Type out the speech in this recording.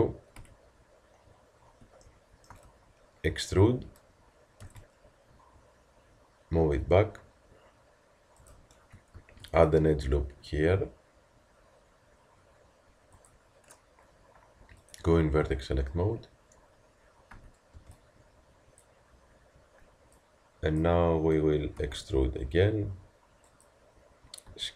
extrude, move it back, add an edge loop here, go in vertex select mode, and now we will extrude again,